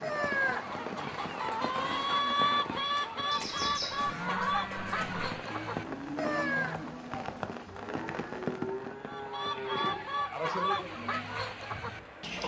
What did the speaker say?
(no speech)